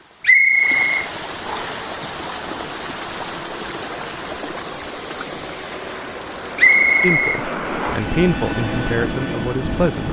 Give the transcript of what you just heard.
Painful, and painful in comparison of what is pleasant.